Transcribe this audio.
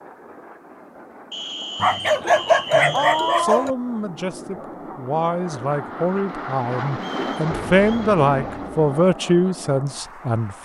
Solemn, majestic, wise like hoary time, and famed alike for virtue, sense, and